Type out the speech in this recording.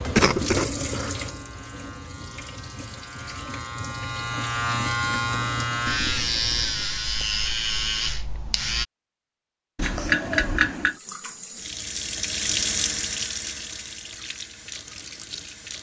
(no speech)